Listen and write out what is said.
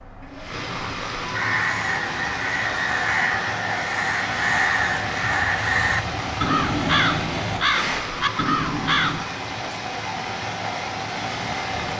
(no speech)